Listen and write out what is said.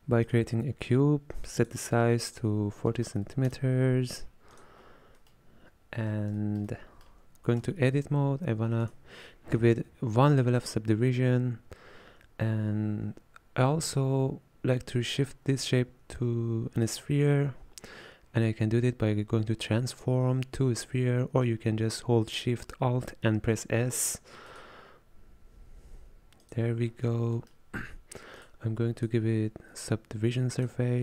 by creating a cube. Set the size to 40 centimeters, and going to edit mode. I wanna give it 1 level of subdivision, and I also like to shift this shape to a sphere, and I can do that by going to transform to sphere, or you can just hold Shift Alt and press S. There we go. I'm going to give it subdivision surface.